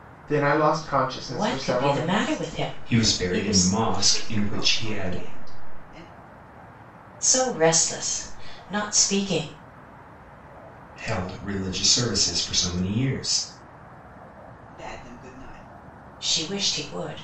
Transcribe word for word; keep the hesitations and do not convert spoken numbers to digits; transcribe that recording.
Then I lost consciousness what for several minutes. What could be the matter with him? He was buried he was... in the mosque in which he had... So restless, not speaking. Held religious services for so many years. She wished he would.